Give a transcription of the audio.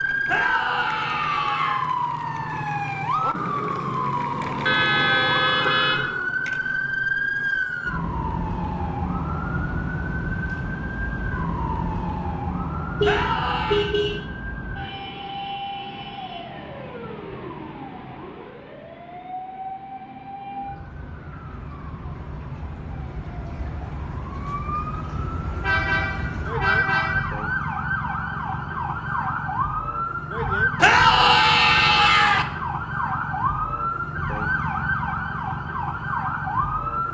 (no speech)